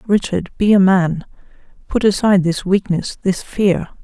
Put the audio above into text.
Richard, be a man. Put aside this weakness, this fear.